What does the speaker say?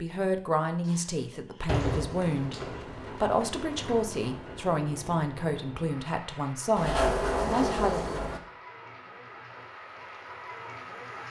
be heard grinding his teeth at the pain of his wound, but Osterbridge Hawsey, throwing his fine coat and plumed hat to one side, let Hudden